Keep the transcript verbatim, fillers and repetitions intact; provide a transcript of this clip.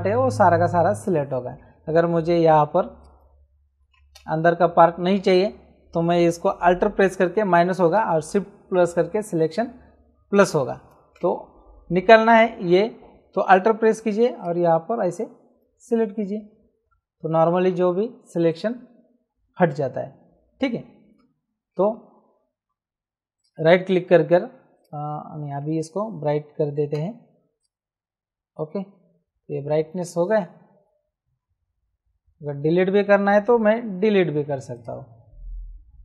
है वो सारा का सारा सिलेक्ट होगा। अगर मुझे यहाँ पर अंदर का पार्ट नहीं चाहिए तो मैं इसको अल्टर प्रेस करके माइनस होगा और शिफ्ट प्लस करके सिलेक्शन प्लस होगा। तो निकलना है ये तो अल्टर प्रेस कीजिए और यहाँ पर ऐसे सिलेक्ट कीजिए तो नॉर्मली जो भी सिलेक्शन हट जाता है। ठीक है, तो राइट क्लिक कर कर यहाँ भी इसको ब्राइट कर देते हैं। ओके, तो ये ब्राइटनेस हो गया। अगर डिलीट भी करना है तो मैं डिलीट भी कर सकता हूँ।